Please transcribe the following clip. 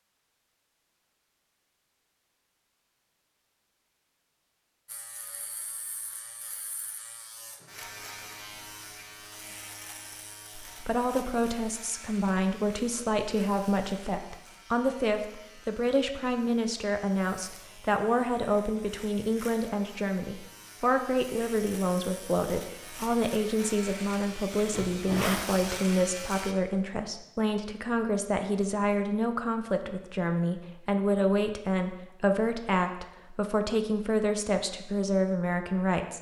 But all the protests combined were too slight to have much effect. On the 5th, the British Prime Minister announced that war had opened between England and Germany. 4 great Liberty loans were floated, all the agencies of modern publicity being employed to enlist popular interest. Explained to Congress that he desired no conflict with Germany and would await an overt act before taking further steps to preserve American rights.